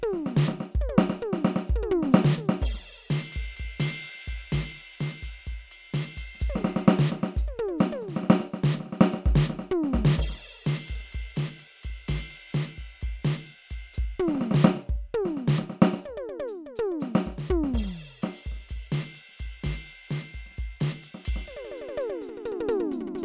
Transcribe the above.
(no speech)